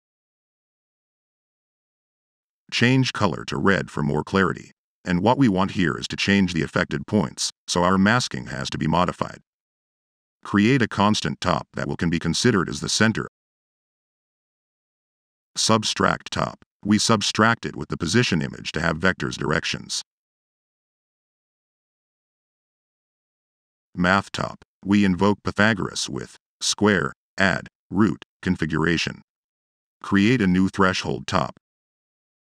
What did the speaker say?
Change color to red for more clarity. And what we want here is to change the affected points, so our masking has to be modified. Create a constant top that can be considered as the center. Subtract top. We subtract it with the position image to have vectors directions. Math top. We invoke Pythagoras with square, add, root, configuration. Create a new threshold top.